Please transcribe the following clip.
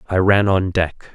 I ran on deck.